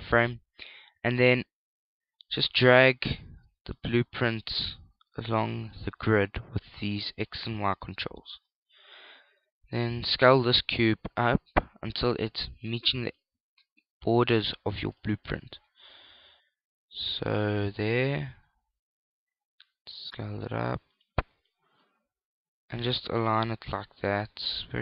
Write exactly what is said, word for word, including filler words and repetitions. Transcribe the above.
frame, and then just drag the blueprint along the grid with these X and Y controls. Then scale this cube up until it's meeting the borders of your blueprint. So there, scale it up and just align it like that. Very